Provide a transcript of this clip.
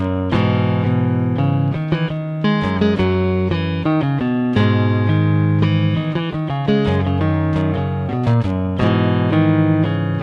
(no speech)